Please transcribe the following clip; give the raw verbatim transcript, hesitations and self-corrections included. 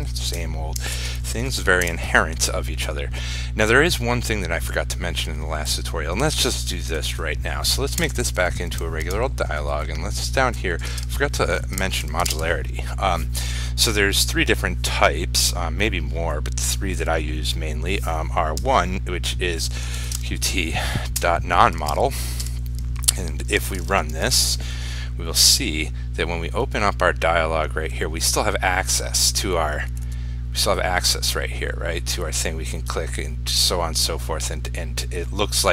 same old things, very inherent of each other. Now there is one thing that I forgot to mention in the last tutorial, and let's just do this right now. So let's make this back into a regular old dialog, and let's down here, forgot to uh, mention modularity. Um, so there's three different types, um, maybe more, but the three that I use mainly um, are one, which is qt.nonModel, and if we run this, we will see that when we open up our dialog right here, we still have access to our we still have access right here, right, to our thing. We can click and so on and so forth, and, and it looks like